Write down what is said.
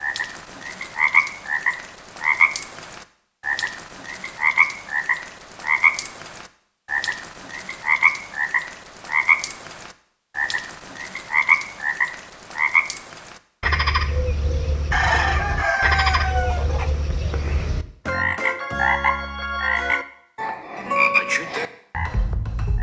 (no speech)